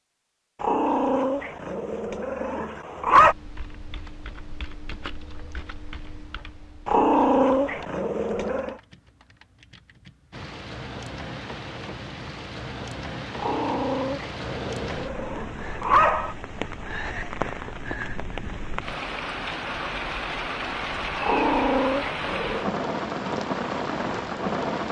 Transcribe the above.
(no speech)